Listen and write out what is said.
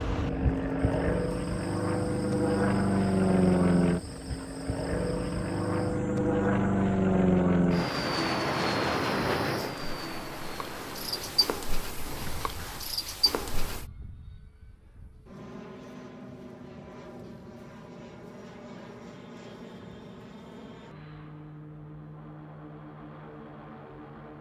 (no speech)